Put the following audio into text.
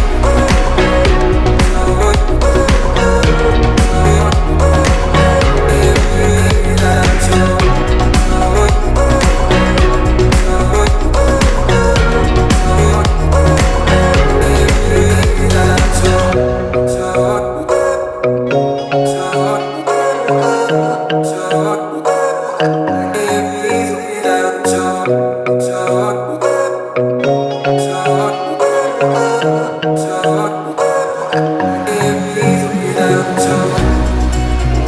(no speech)